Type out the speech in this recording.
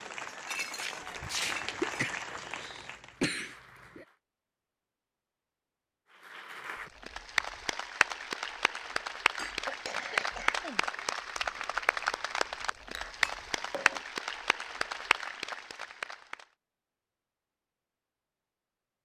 (no speech)